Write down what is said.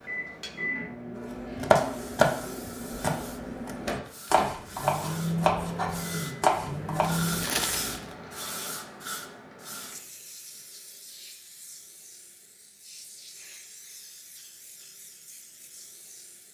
(no speech)